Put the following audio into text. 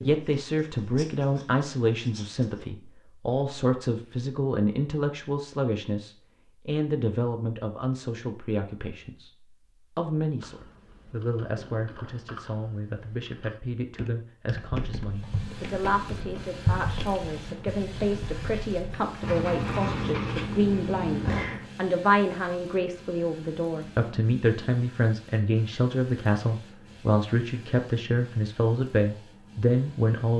Yet they serve to break down isolations of sympathy, all sorts of physical and intellectual sluggishness, and the development of unsocial preoccupations. Of many sorts. The little esquire protested solemnly that the bishop had paid it to them as conscious money. The dilapidated arched halls had given place to pretty and comfortable white cottages with green blinds, and a vine hanging gracefully over the door. Up to meet their timely friends and gain shelter of the castle, whilst Richard kept the sheriff and his fellows at bay. Then, when all